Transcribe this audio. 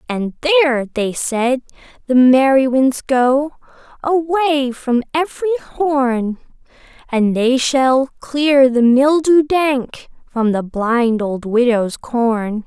And there, they said, the merry winds go, away from every horn. And they shall clear the mildew dank from the blind old widow's corn.